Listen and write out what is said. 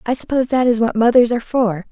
I suppose that is what mothers are for.